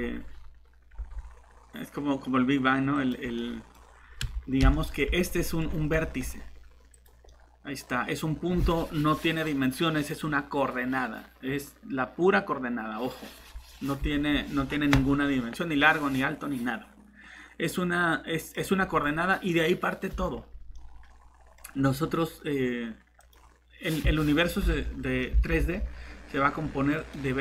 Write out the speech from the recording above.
es como el Big Bang, ¿no? Digamos que este es un vértice. Ahí está, es un punto, no tiene dimensiones, es una coordenada. Es la pura coordenada, ojo. No tiene ninguna dimensión, ni largo, ni alto, ni nada. Es una coordenada y de ahí parte todo. Nosotros, el universo de 3D se va a componer de